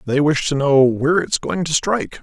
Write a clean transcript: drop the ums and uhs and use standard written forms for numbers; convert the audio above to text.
They wish to know where it's going to strike.